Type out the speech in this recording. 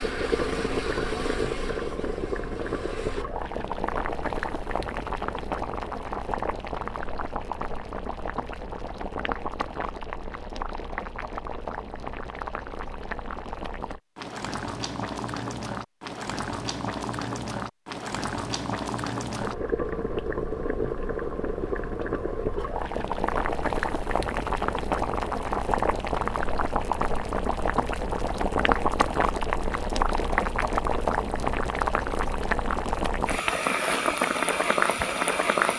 (no speech)